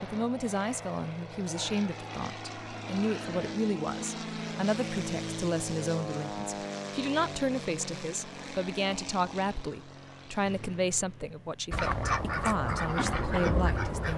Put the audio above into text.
But the moment his eyes fell on her, he was ashamed of the thought, and knew it for what it really was, another pretext to lessen his own delinquency. She did not turn her face to his, but began to talk rapidly, trying to convey something of what she felt. Equage on which the play of light is